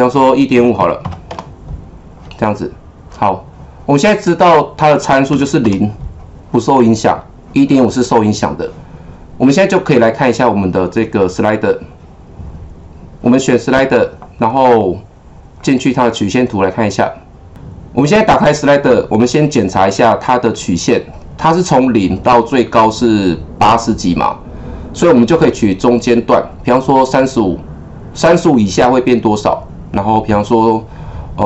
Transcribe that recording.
方说 1.5 好了，这样子。好，我们现在知道它的参数就是0，不受影响 ，1.5 是受影响的。我们现在就可以来看一下我们的这个 slider， 我们选 slider， 然后进去它的曲线图来看一下。我们现在打开 slider， 我们先检查一下它的曲线，它是从0到最高是80几嘛，所以我们就可以取中间段，比方说35以下会变多少，然后比方说